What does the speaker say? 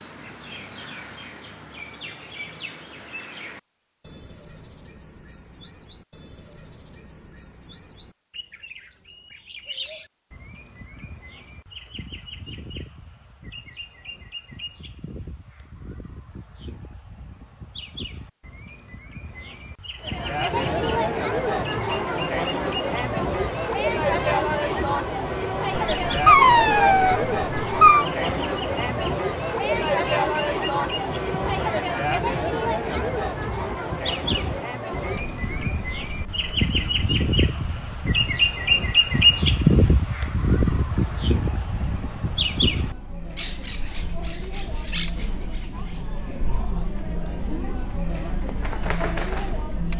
(no speech)